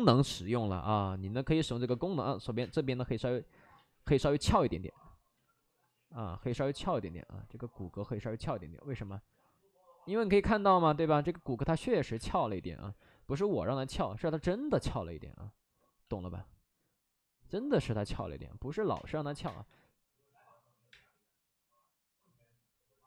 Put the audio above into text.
能使用了啊，你呢可以使用这个功能。这边呢可以稍微翘一点点啊，可以稍微翘一点点啊，这个骨骼可以稍微翘一点点。为什么？因为你可以看到嘛，对吧？这个骨骼它确实翘了一点啊，不是我让它翘，是它真的翘了一点啊，懂了吧？真的是它翘了一点，不是老是让它翘啊。